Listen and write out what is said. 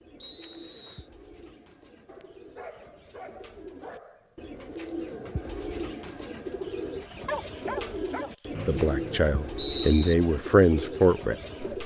The black child and they were friends forever.